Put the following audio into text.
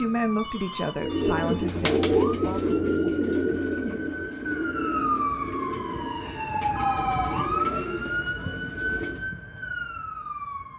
two men looked at each other, silent as death.